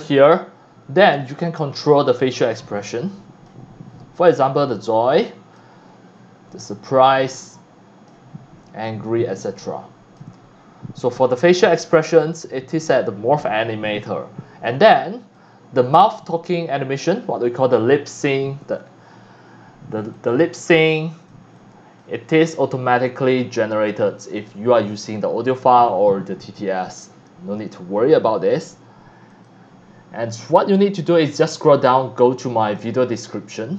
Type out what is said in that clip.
here, then you can control the facial expression. For example, the joy, the surprise, angry, etc. So for the facial expressions, it is at the Morph Animator. And then the mouth talking animation, what we call the lip sync, the lip sync, it is automatically generated if you are using the audio file or the TTS. No need to worry about this. And what you need to do is just scroll down, go to my video description.